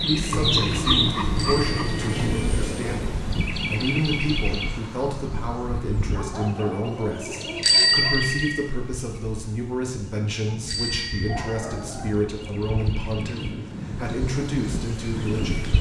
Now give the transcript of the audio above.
These subjects seemed proportional to human understanding, and even the people who felt the power of interest in their own breasts could perceive the purpose of those numerous inventions which the interested spirit of the Roman pontiff had introduced into religion.